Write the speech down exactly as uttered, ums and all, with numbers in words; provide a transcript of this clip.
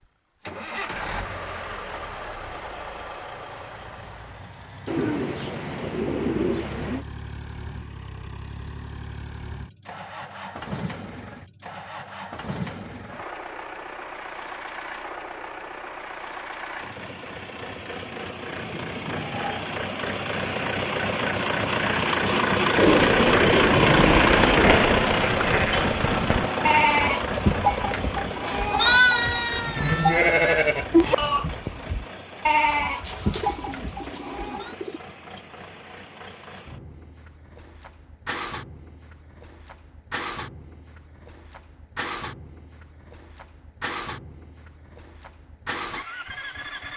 (no speech)